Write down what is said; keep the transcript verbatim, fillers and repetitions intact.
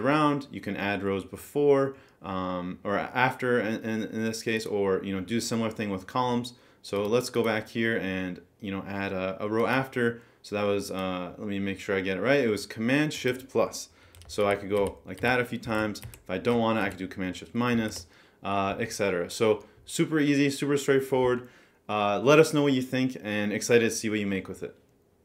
around. You can add rows before um, or after in, in, in this case, or you know, do a similar thing with columns. So let's go back here and you know, add a, a row after. So that was, uh, let me make sure I get it right. It was Command Shift plus. So I could go like that a few times. If I don't want it, I could do Command Shift minus, uh, et cetera. So super easy, super straightforward. Uh, let us know what you think, and excited to see what you make with it.